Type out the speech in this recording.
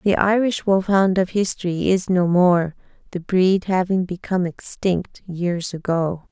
The Irish Wolfhound of history is no more, the breed having become extinct years ago.